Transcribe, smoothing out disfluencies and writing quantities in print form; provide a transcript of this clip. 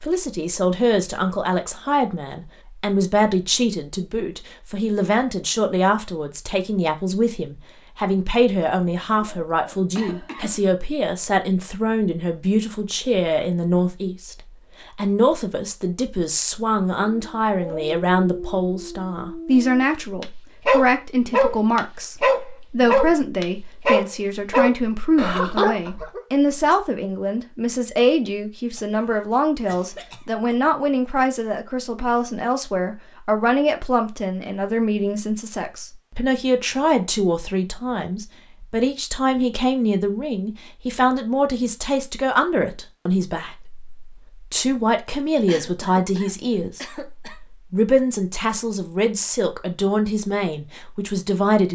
Felicity sold hers to Uncle Alec's hired man, and was badly cheated to boot, for he levanted shortly afterwards, taking the apples with him, having paid her only half her rightful due. Cassiopeia sat enthroned in her beautiful chair in the north-east, and north of us the dippers swung untiringly around the pole star. These are natural, correct and typical marks, though present-day fanciers are trying to improve them away. In the south of England, Mrs. A. Dew keeps a number of longtails that, when not winning prizes at Crystal Palace and elsewhere, are running at Plumpton and other meetings in Sussex. Pinocchio tried 2 or 3 times, but each time he came near the ring, he found it more to his taste to go under it. On his back, 2 white camellias were tied to his ears. Ribbons and tassels of red silk adorned his mane, which was divided